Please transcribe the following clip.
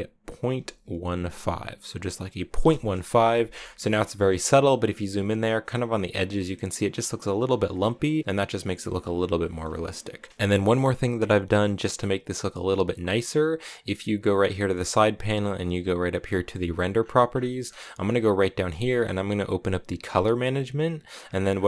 0.15. So just like a 0.15. So now it's very subtle, but if you zoom in there, kind of on the edges, you can see it just looks a little bit lumpy, and that just makes it look a little bit more realistic. And then one more thing that I've done just to make this look a little bit nicer, if you go right here to the side panel and you go right up here to the render properties, I'm going to go right down here and I'm going to open up the color management. And then what